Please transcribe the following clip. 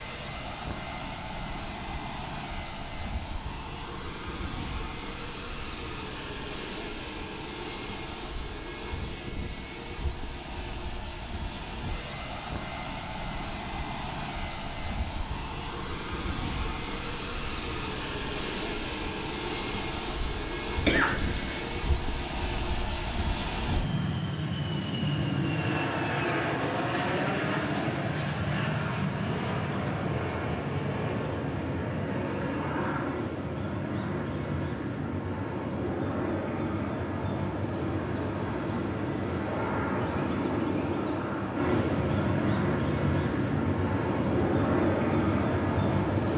(no speech)